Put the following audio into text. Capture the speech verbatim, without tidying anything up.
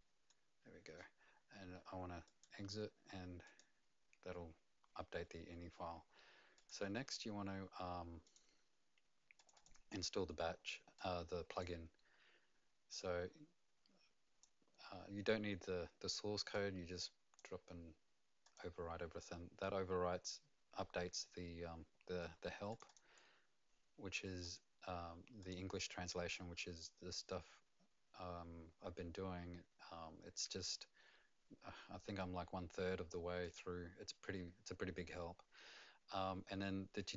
There we go. And I want to exit, and that'll update the I N I file. So next you want to um, install the batch, uh, the plugin. So uh, you don't need the, the source code, you just drop and override everything. That overwrites, updates the, um, the, the help, which is um, the English translation, which is the stuff um, I've been doing. Um, it's just, I think I'm like one third of the way through. It's pretty, it's a pretty big help. Um, and then the